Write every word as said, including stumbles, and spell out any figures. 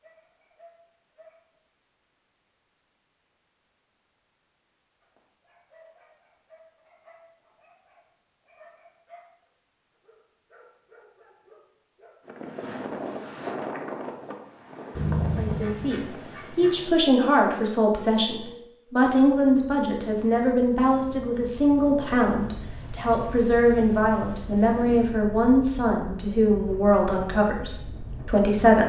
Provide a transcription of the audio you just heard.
In fee, each pushing hard for sole possession, but England's budget has never been ballasted with a single pound to help preserve inviolate the memory of her one son to whom the world uncovers. twenty-seven.